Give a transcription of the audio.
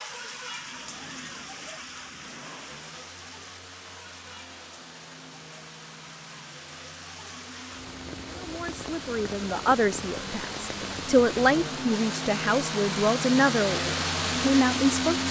More slippery than the others he had passed, till at length he reached a house where dwelt another lady, whom out and spoke